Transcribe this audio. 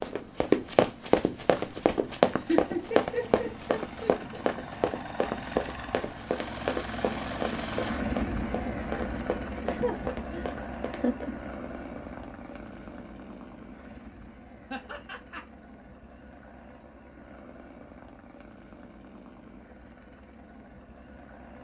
(no speech)